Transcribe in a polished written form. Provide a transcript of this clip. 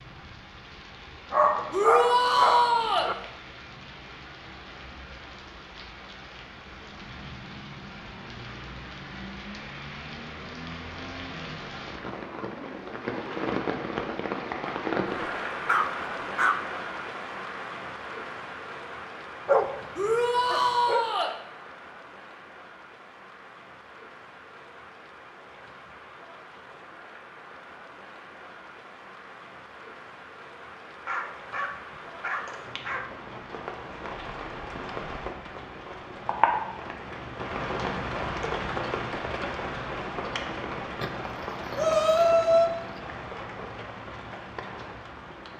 (no speech)